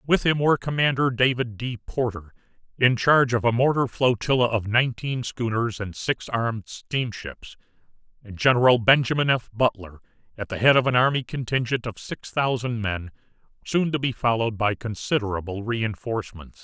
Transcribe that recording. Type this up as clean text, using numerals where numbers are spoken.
With him were Commander David D. Porter, in charge of a mortar flotilla of 19 schooners and 6 armed steamships, and General Benjamin F. Butler, at the head of an Army contingent of 6,000 men, soon to be followed by considerable reinforcements.